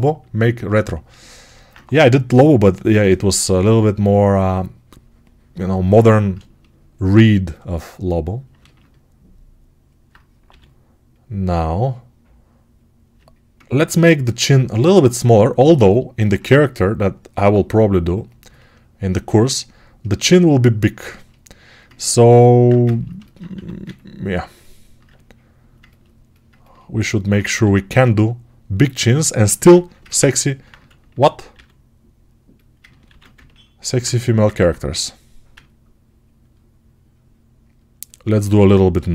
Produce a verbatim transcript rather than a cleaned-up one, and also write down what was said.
make retro. Yeah, I did low, but yeah, it was a little bit more, uh, you know, modern read of Lobo. Now, let's make the chin a little bit smaller, although in the character that I will probably do in the course, the chin will be big. So, yeah. We should make sure we can do big chins and still sexy, what? Sexy female characters. Let's do a little bit